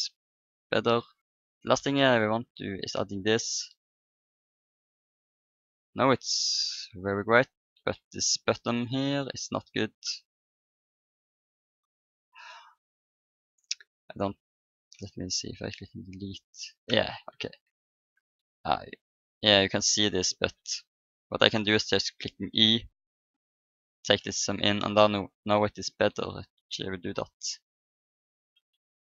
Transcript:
better. Last thing we want to do is adding this. Now it's very great, but this bottom here is not good. Let me see if I click and delete. Yeah, okay. Yeah, you can see this, but what I can do is just clicking E, take this some in, and now it is better. Actually, we do that.